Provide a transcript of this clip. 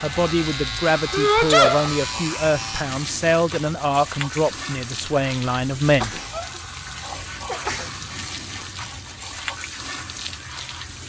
Her body, with the gravity pull of only a few earth pounds, sailed in an arc and dropped near the swaying line of men.